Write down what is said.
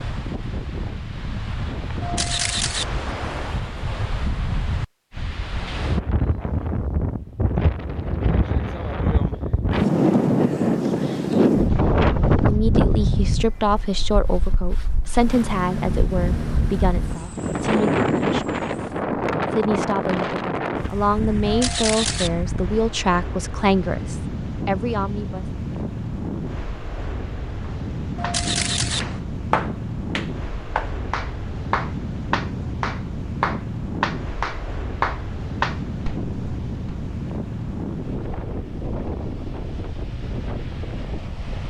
Immediately, he stripped off his short overcoat. Sentence had, as it were, begun itself, seemingly finished. Sydney stopped a little. Along the main thoroughfares, the wheel track was clangorous. Every omnibus